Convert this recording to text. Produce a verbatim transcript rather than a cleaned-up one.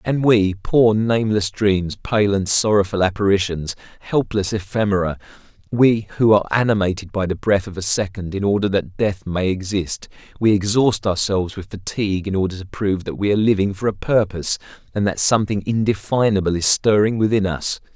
And we, poor nameless dreams, pale and sorrowful apparitions, helpless ephemera, we who are animated by the breath of a second in order that death may exist, we exhaust ourselves with fatigue in order to prove that we are living for a purpose and that something indefinable is stirring within us.